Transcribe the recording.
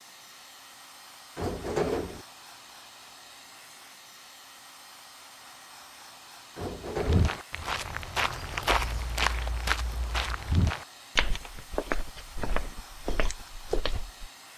(no speech)